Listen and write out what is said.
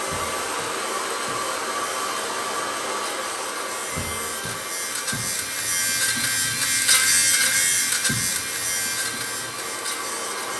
(no speech)